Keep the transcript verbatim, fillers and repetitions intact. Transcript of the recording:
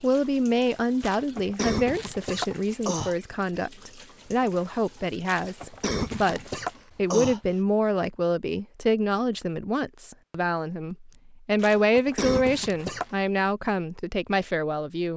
Willoughby may undoubtedly have very sufficient reasons for his conduct, and I will hope that he has. But it would have been more like Willoughby to acknowledge them at once, Vallandigham, and by way of exhilaration I am now come to take my farewell of you.